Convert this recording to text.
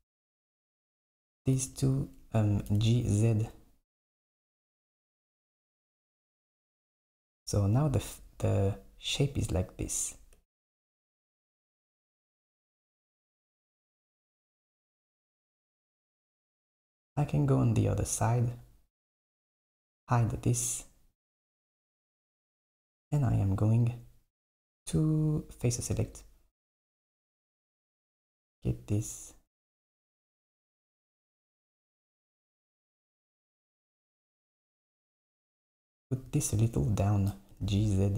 these two GZ. So now the shape is like this. I can go on the other side, hide this, and I am going to face select, keep this, put this a little down, GZ,